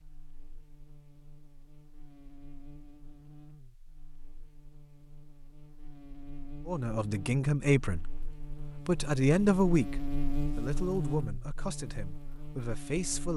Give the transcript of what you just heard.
Owner of the gingham apron. But at the end of a week, the little old woman accosted him with a face full